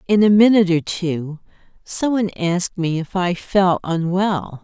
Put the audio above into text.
In a minute or two, someone asked me if I felt unwell.